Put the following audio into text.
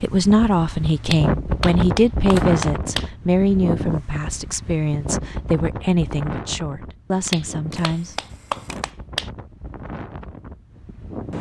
It was not often he came. When he did pay visits, Mary knew from past experience they were anything but short. Blessing sometimes.